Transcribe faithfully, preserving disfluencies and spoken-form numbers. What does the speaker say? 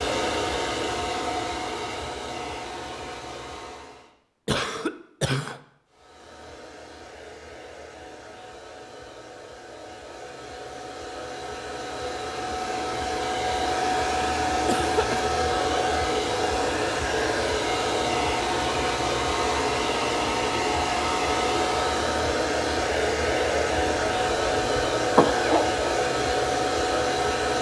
(no speech)